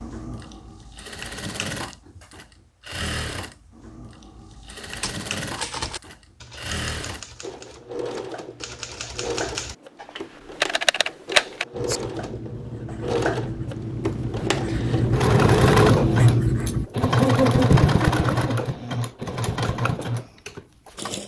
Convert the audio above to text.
(no speech)